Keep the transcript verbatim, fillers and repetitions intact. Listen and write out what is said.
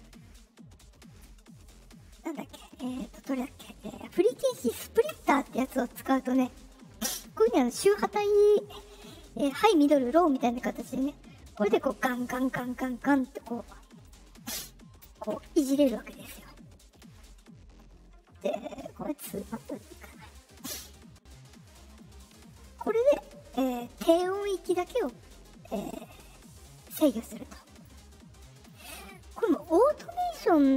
なんだっけ、えーと、どれだっけ、えー、フリーケーシスプリッターってやつを使うとね、こういうふうにあの、周波体、えー、ハイ、ミドル、ローみたいな形でね、これでこう、ガンガンガンガンガンってこう、こう、いじれるわけですよ。で、これツーバットでいいかな。これで、えー、低音域だけを、えー、制御すると。これもオートメーション